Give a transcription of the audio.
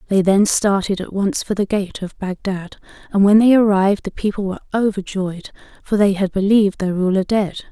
They then started at once for the gate of Baghdad, and when they arrived the people were overjoyed, for they had believed their ruler dead.